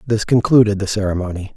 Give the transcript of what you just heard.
This concluded the ceremony.